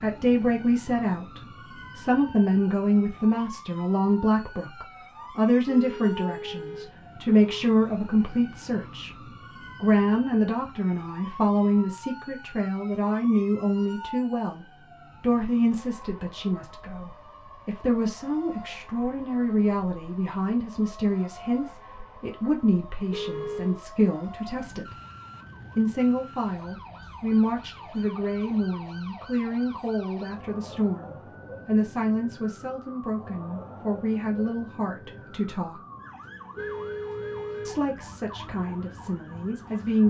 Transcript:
At daybreak we set out, some of the men going with the master along Black Brook, others in different directions, to make sure of a complete search, Graham and the doctor and I following the secret trail that I knew only too well. Dorothy insisted that she must go. If there was some extraordinary reality behind his mysterious hints, it would need patience and skill to test it. In single file, we marched through the gray morning, clearing cold after the storm, and the silence was seldom broken, for we had little heart to talk. She likes such kind of similes as being